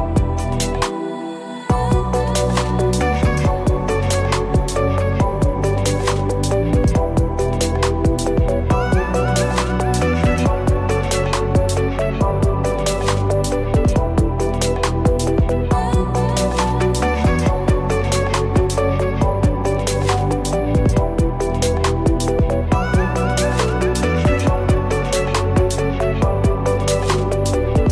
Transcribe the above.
(no speech)